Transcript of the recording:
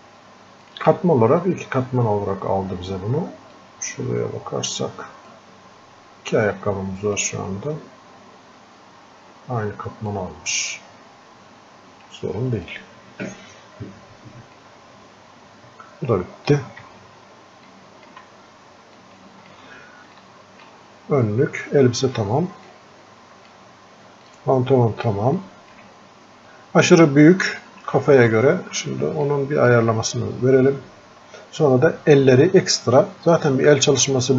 Katman olarak 2 katman olarak aldı bize bunu. Şuraya bakarsak 2 ayakkabımız var şu anda. Aynı katman almış. Sorun değil. Bu da bitti. Önlük, elbise tamam. Pantolon tamam. Aşırı büyük kafaya göre. Şimdi onun bir ayarlamasını verelim. Sonra da elleri ekstra. Zaten bir el çalışması